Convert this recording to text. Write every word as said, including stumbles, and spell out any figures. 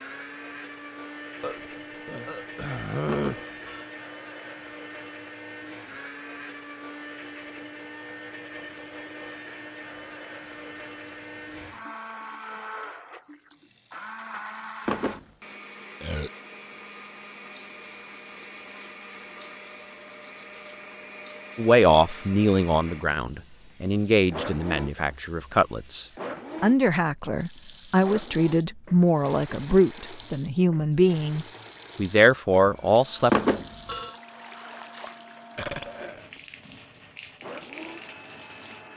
Way off, kneeling on the ground, and engaged in the manufacture of cutlets. Under Hackler, I was treated more like a brute than a human being. We therefore all slept.